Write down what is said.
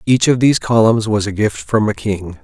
Each of these columns was a gift from a king.